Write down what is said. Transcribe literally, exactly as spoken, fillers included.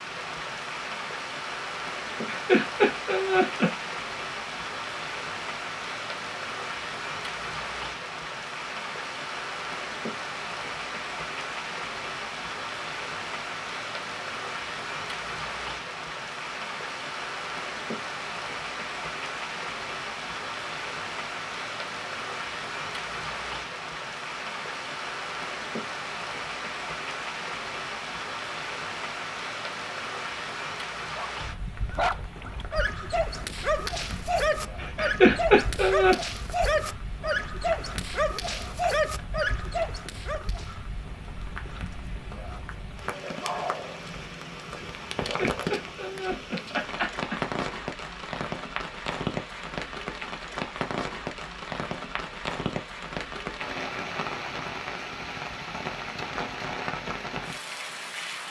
(no speech)